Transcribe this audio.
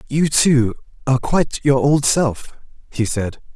"You two are quite your old self," he said.